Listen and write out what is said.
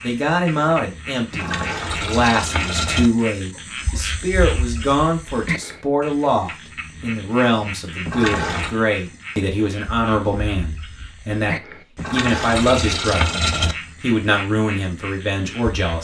They got him out and emptied him. Alas, it was too late. The spirit was gone for to sport aloft in the realms of the good and the great. That he was an honorable man, and that even if I loved his brother, he would not ruin him for revenge or jealousy.